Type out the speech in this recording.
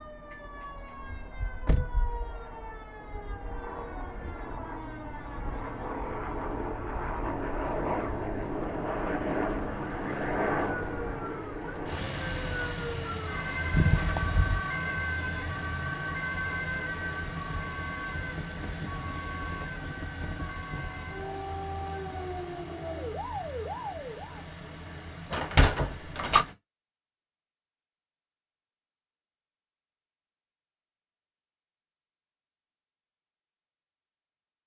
(no speech)